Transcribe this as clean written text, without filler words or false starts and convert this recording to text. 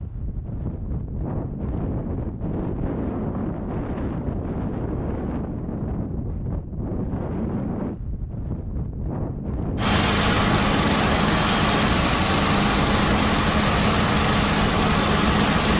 (no speech)